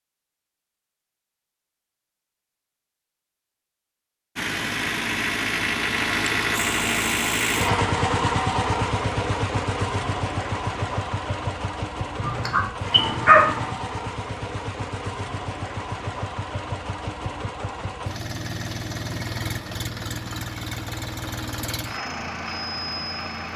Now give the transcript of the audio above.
(no speech)